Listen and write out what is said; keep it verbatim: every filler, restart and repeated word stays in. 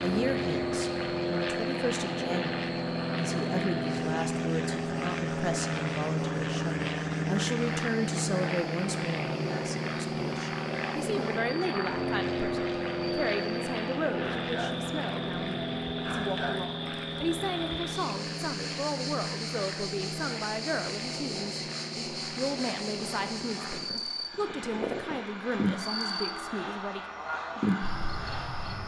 A year hence, on the twenty-first of January, as he uttered these last words with not repressing an involuntary shudder, I shall return to celebrate once more the massive expedition. He seemed a very ladylike kind of person. He carried in his hand a rose which she smelled now and then as he walked along, and he sang a little song that sounded for all the world as though it were being sung by a girl in his teens. The old man lay beside his newspaper, looked at him with a kindly grimness on his big, smooth, ruddy